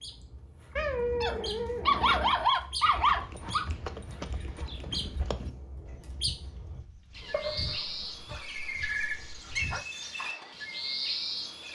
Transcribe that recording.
(no speech)